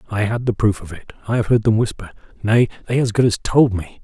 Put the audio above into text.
I had the proof of it. I have heard them whisper. Nay, they as good as told me.